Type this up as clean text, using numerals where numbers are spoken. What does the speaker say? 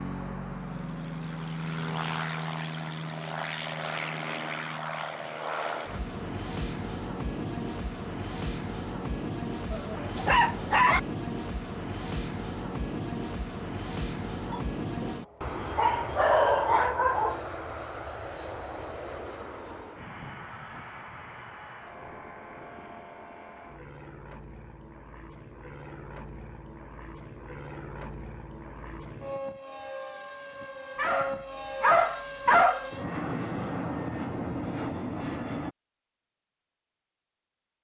(no speech)